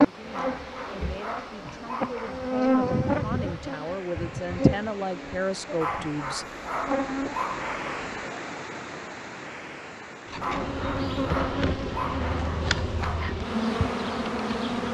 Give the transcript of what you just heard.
conning tower with its antenna-like periscope tubes.